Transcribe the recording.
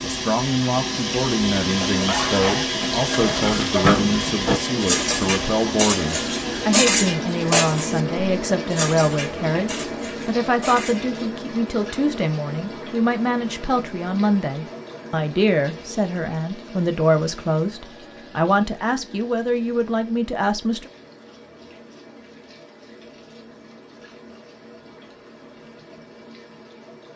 Strong and lofty boarding netting being stowed also told of the readiness of the seaworth to repel boarding. I hate being anywhere on Sunday except in a railway carriage, and if I thought the Duke would keep me till Tuesday morning, we might manage Peltry on Monday. "My dear," said her aunt, when the door was closed, "I want to ask you whether you would like me to ask Mr.